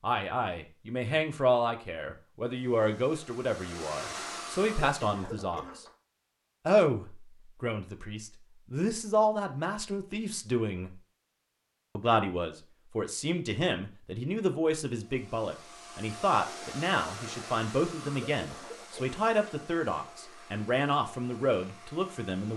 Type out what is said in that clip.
Aye, you may hang for all I care, whether you are a ghost or whatever you are. So he passed on with his ox. Oh, groaned the priest, this is all that master thief's doing. How glad he was, for it seemed to him that he knew the voice of his big bullock, and he thought that now he should find both of them again. So he tied up the third ox, and ran off from the road to look for them in the